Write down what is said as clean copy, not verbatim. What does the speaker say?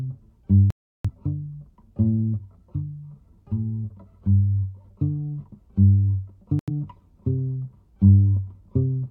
(no speech)